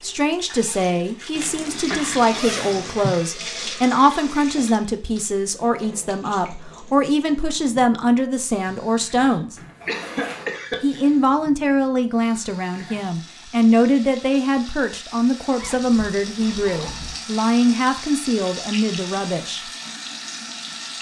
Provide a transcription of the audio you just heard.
Strange to say, he seems to dislike his old clothes and often crunches them to pieces or eats them up, or even pushes them under the sand or stones. He involuntarily glanced around him and noted that they had perched on the corpse of a murdered Hebrew, lying half concealed amid the rubbish.